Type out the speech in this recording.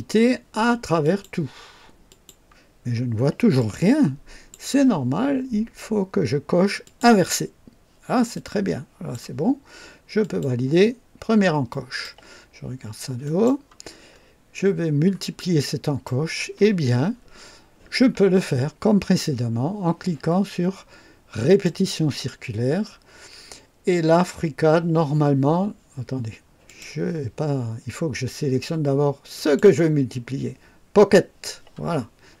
à travers tout. Mais je ne vois toujours rien. C'est normal, il faut que je coche inversé. Ah, c'est très bien. Là, c'est bon. Je peux valider première encoche. Je regarde ça de haut. Je vais multiplier cette encoche. Eh bien, je peux le faire comme précédemment en cliquant sur répétition circulaire. Et là, FreeCAD, normalement, attendez, il faut que je sélectionne d'abord ce que je vais multiplier. Pocket, voilà,